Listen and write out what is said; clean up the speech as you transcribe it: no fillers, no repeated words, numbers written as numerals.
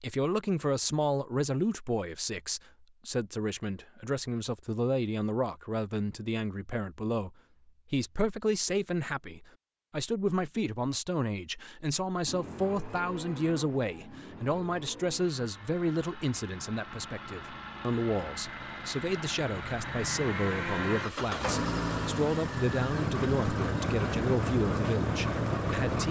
"If you're looking for a small, resolute boy of 6, said Sir Richmond, addressing himself to the lady on the rock rather than to the angry parent below, "he's perfectly safe and happy. I stood with my feet upon the Stone Age, and saw myself 4,000 years away, and all my distresses as very little incidents in that perspective. On the walls, surveyed the shadow cast by Silbury upon the river flats, strolled up the down to the northward to get a general view of the village, had tea